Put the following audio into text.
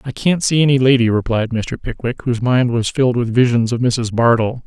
"I can't see any lady," replied Mr. Pickwick, whose mind was filled with visions of Mrs. Bartle.